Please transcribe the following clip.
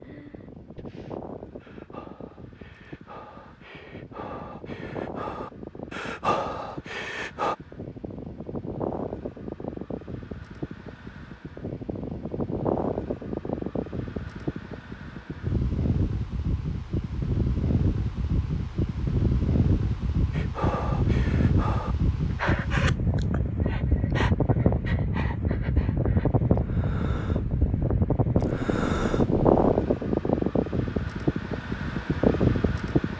(no speech)